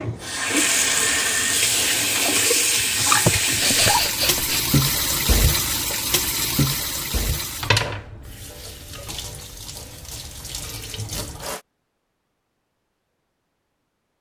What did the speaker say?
(no speech)